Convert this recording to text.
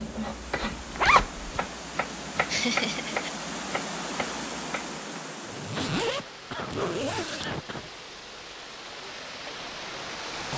(no speech)